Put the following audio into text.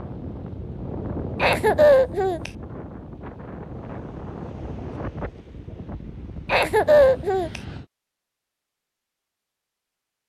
(no speech)